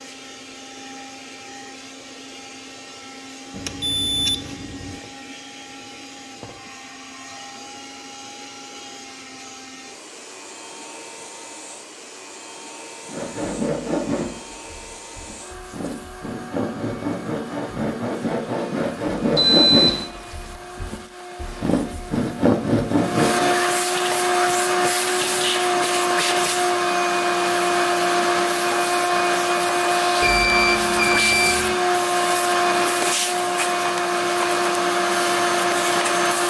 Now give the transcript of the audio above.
(no speech)